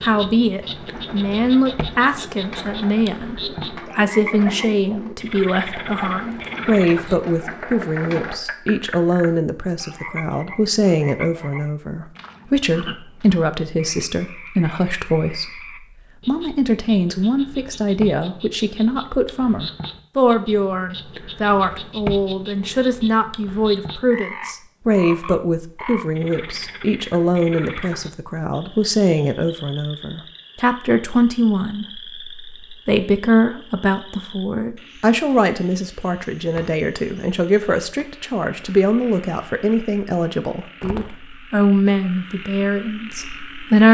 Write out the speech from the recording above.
Howbeit, man looked askance at man, as if in shame to be left behind. Grave, but with quivering lips, each alone in the press of the crowd, was saying it over and over. "Richard," interrupted his sister, in a hushed voice, "Mamma entertains one fixed idea which she cannot put from her." "Thorbjorn, thou art old, and shouldst not be void of prudence." Grave, but with quivering lips, each alone in the press of the crowd, was saying it over and over. Chapter 21. They bicker about the ford. I shall write to Mrs. Partridge in a day or two, and shall give her a strict charge to be on the lookout for anything eligible. O men of the barrens, then